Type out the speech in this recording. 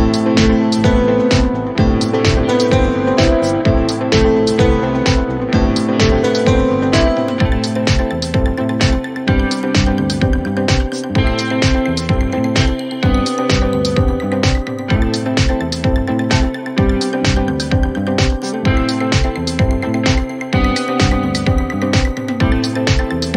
(no speech)